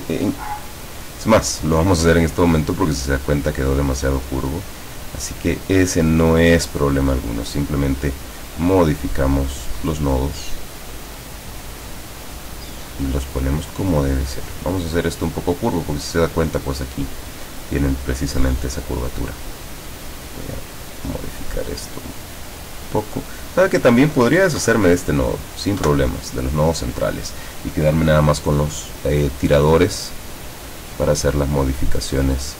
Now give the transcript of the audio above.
Es más, lo vamos a hacer en este momento porque si se da cuenta quedó demasiado curvo, así que ese no es problema alguno, simplemente modificamos los nodos y los ponemos como debe ser. Vamos a hacer esto un poco curvo porque si se da cuenta, pues aquí tienen precisamente esa curvatura. Voy a modificar esto un poco. Sabe que también podría deshacerme de este nodo sin problemas, de los nodos centrales, y quedarme nada más con los tiradores para hacer las modificaciones